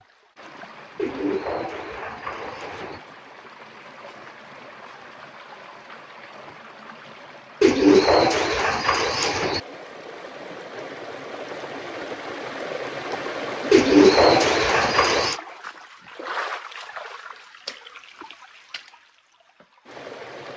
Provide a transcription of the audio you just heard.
(no speech)